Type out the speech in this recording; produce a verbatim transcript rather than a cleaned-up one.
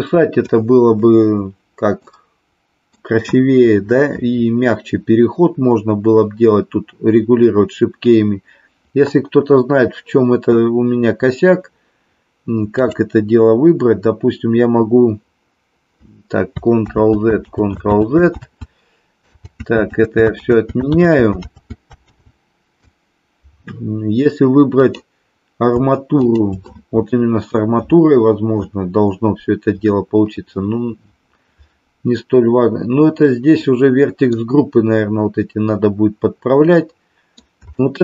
Писать это было бы как красивее, да, и мягче. Переход можно было бы делать, тут регулировать шипкеями. Если кто-то знает, в чем это у меня косяк, как это дело выбрать, допустим, я могу так, контрол зет, контрол зет. Так, это я все отменяю. Если выбрать арматуру, вот именно с арматурой, возможно, должно все это дело получиться. Ну, не столь важно. Но это здесь уже вертекс группы, наверное, вот эти надо будет подправлять. Вот